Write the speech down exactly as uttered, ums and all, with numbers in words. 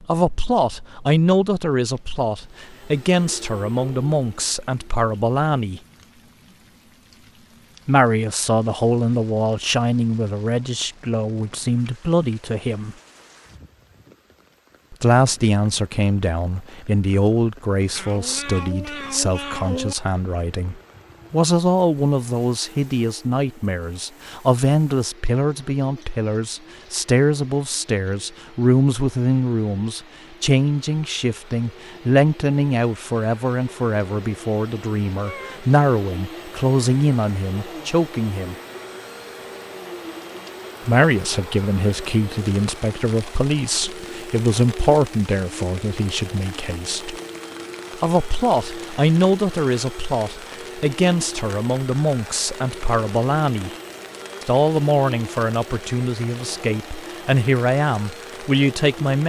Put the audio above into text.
Of a plot, I know that there is a plot against her among the monks and Parabolani. Marius saw the hole in the wall shining with a reddish glow which seemed bloody to him. At last the answer came down in the old, graceful, studied, self-conscious handwriting. Was it all one of those hideous nightmares of endless pillars beyond pillars, stairs above stairs, rooms within rooms, changing, shifting, lengthening out forever and forever before the dreamer, narrowing, closing in on him, choking him? Marius had given his key to the Inspector of Police. It was important, therefore, that he should make haste. Of a plot, I know that there is a plot against her among the monks and Parabolani. All the morning for an opportunity of escape, and here I am. Will you take my